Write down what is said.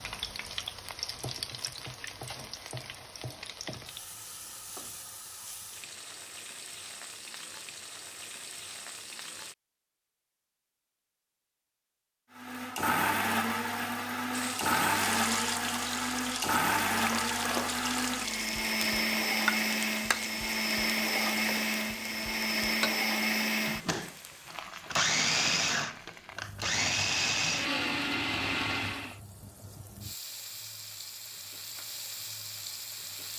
(no speech)